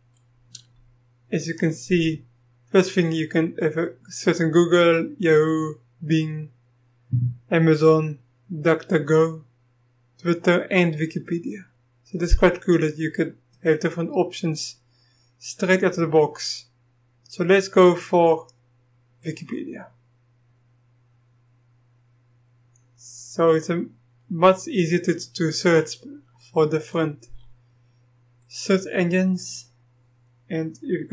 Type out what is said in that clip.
As you can see, first thing you can search in Google, Yahoo, Bing, Amazon, DuckDuckGo, Twitter, and Wikipedia. So that's quite cool that you could have different options straight out of the box. So let's go for Wikipedia. So it's much easier to search for different search engines, and if you